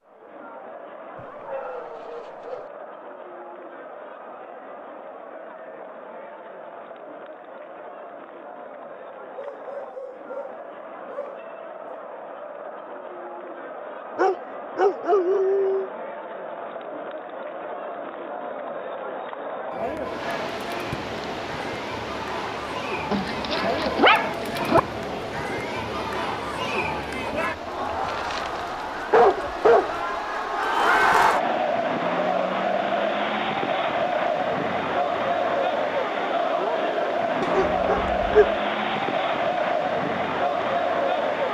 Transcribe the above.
(no speech)